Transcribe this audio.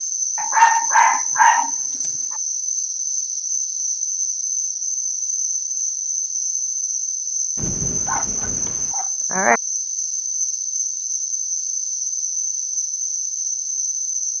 All right.